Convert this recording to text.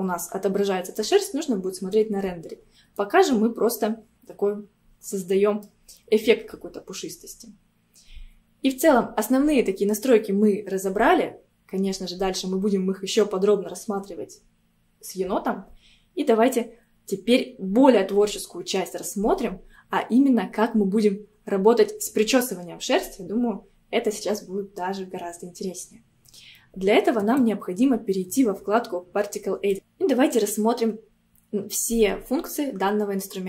у нас отображается эта шерсть, нужно будет смотреть на рендере. Пока же мы просто такой создаем эффект какой-то пушистости. И в целом основные такие настройки мы разобрали. Конечно же, дальше мы будем их еще подробно рассматривать с енотом. И давайте теперь более творческую часть рассмотрим, а именно как мы будем работать с причесыванием шерсти. Думаю, это сейчас будет даже гораздо интереснее. Для этого нам необходимо перейти во вкладку Particle Edit. И давайте рассмотрим все функции данного инструмента.